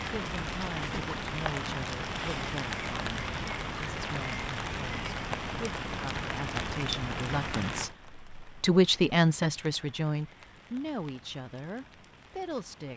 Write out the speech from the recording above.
Give them time to get to know each other a little better, Father, Mrs. Wells interposed, with the proper affectation of reluctance. To which the ancestress rejoined, "Know each other? Fiddlestick!